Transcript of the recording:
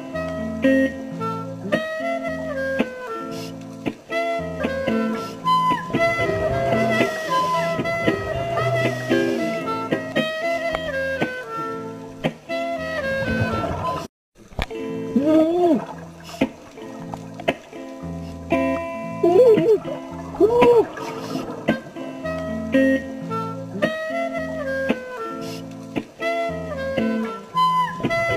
(no speech)